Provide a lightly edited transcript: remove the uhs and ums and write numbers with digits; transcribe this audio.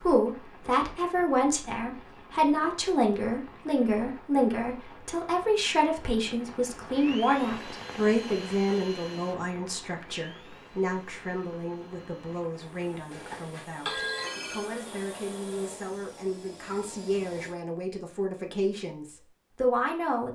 Who that ever went there had not to linger, till every shred of patience was clean worn out. Braith examined the low iron structure, now trembling with the blows rained on the crew without. Colette barricaded in the cellar, and the concierge ran away to the fortifications. Though I know